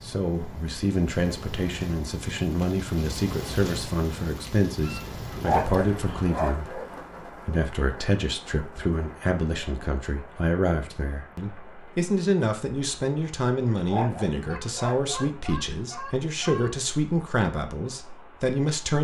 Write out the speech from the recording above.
So, receiving transportation and sufficient money from the Secret Service Fund for expenses, I departed for Cleveland. And after a tejas trip through an abolition country, I arrived there. Isn't it enough that you spend your time and money in vinegar to sour sweet peaches, and your sugar to sweeten crab apples, that you must turn